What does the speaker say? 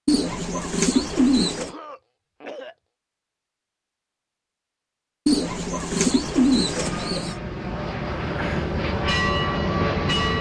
(no speech)